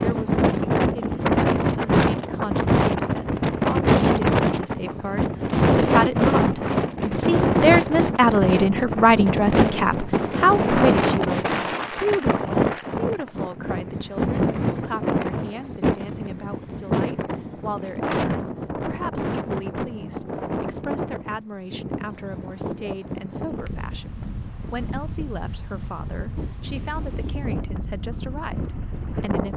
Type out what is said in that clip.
there was nothing within its breast of vain consciousness that father needed such a safeguard. Had it not? And see, there's Miss Adelaide in her riding dress and cap. How pretty she looks! Beautiful! Beautiful!" cried the children, clapping their hands and dancing about with delight, while their elders, perhaps equally pleased, expressed their admiration after a more staid and sober fashion. When Elsie left her father she found that the Carringtons had just arrived, and in a